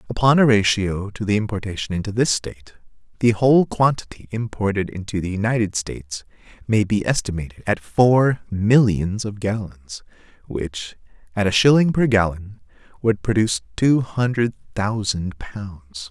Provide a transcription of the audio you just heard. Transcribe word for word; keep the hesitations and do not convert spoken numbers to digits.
Upon a ratio to the importation into this state, the whole quantity imported into the United States may be estimated at four millions of gallons, which, at a shilling per gallon, would produce two hundred thousand pounds.